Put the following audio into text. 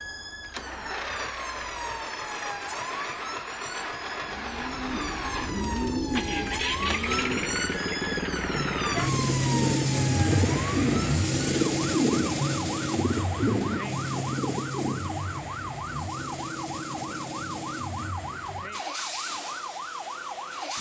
(no speech)